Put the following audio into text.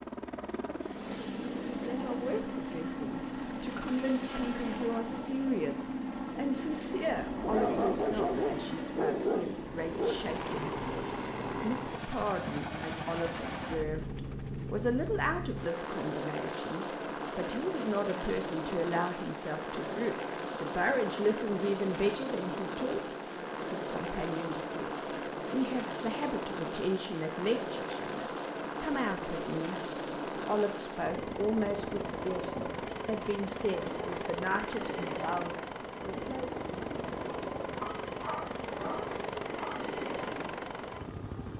Is that our work, Jason? To convince people you are serious and sincere, Olive herself as she spoke, her great shaking voice. Mr. Pardon, as Olive observed, was a little out of this combination, but he was not a person to allow himself to droop. Mr. Burrage listens even better than he talks, his companion declared. We have the habit of attention at lectures, you know. Come out with me. Olive spoke almost with fierceness. What had been said was benighted and vulgar or playful.